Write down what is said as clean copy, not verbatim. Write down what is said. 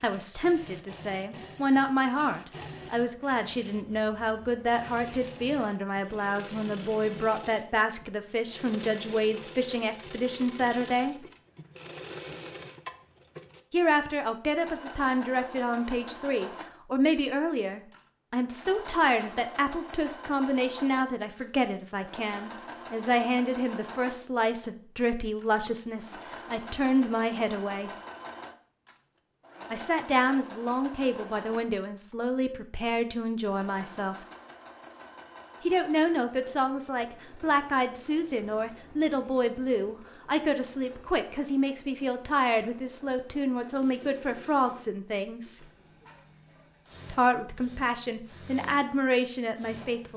I was tempted to say, why not my heart? I was glad she didn't know how good that heart did feel under my blouse when the boy brought that basket of fish from Judge Wade's fishing expedition Saturday. Hereafter, I'll get up at the time directed on page 3, or maybe earlier. I'm so tired of that apple toast combination now that I forget it if I can. As I handed him the first slice of drippy lusciousness, I turned my head away. I sat down at the long table by the window and slowly prepared to enjoy myself. He don't know no good songs like Black-Eyed Susan or Little Boy Blue. I go to sleep quick 'cause he makes me feel tired with his slow tune where it's only good for frogs and things. Tart with compassion and admiration at my faithful